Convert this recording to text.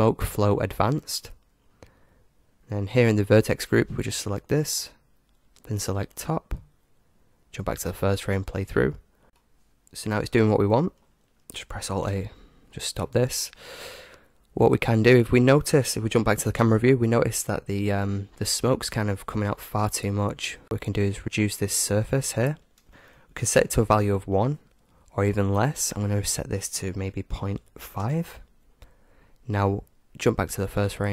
Smoke Flow Advanced. And here in the vertex group, we just select this, then select top, jump back to the first frame, play through. So now it's doing what we want. Just press Alt A, just stop this. What we can do, if we jump back to the camera view, we notice that the smoke's kind of coming out far too much. What we can do is reduce this surface here. We can set it to a value of 1 or even less. I'm going to set this to maybe 0.5. Now jump back to the first frame.